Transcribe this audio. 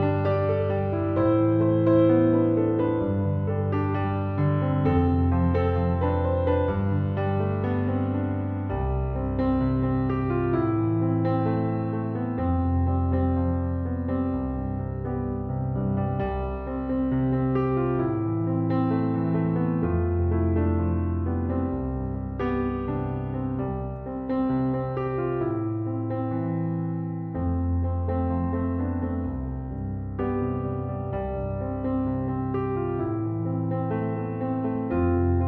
(no speech)